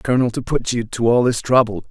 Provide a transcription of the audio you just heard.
Colonel, to put you to all this trouble.